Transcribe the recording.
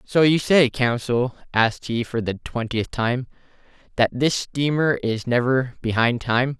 So you say, Council, asked he for the 20th time, that this steamer is never behind time?